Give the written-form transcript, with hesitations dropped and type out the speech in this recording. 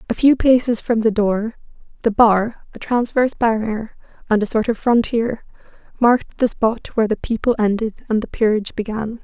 A few paces from the door, the bar, a transverse barrier and a sort of frontier, marked the spot where the people ended and the peerage began.